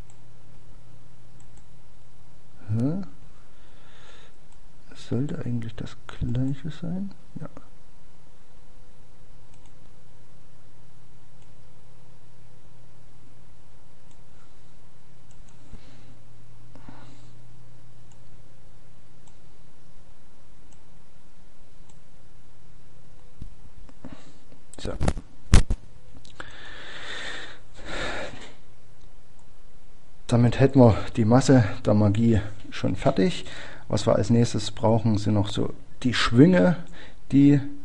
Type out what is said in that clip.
Es sollte eigentlich das gleiche sein. Ja. So. Damit hätten wir die Masse der Magie schon fertig. Was wir als nächstes brauchen, sind noch so die Schwünge, die